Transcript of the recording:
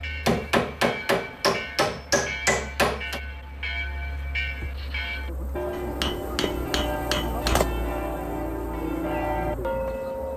(no speech)